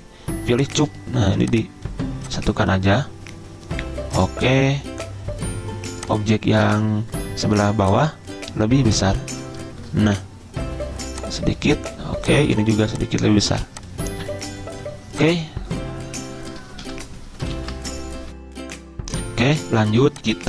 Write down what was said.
pilih cuk. Nah, ini disatukan aja. Oke, objek yang sebelah bawah lebih besar. Nah, sedikit. Oke, ini juga sedikit lebih besar. Oke, lanjut kita